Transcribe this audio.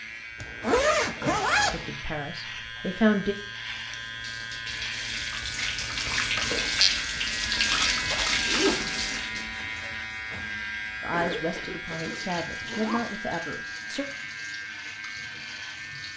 Stupid parrot. They found Her eyes rested upon his cabinet, but not with avarice.